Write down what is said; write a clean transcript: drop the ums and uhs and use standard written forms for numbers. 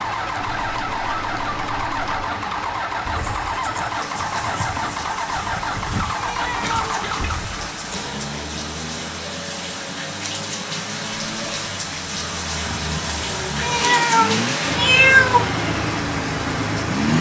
(no speech)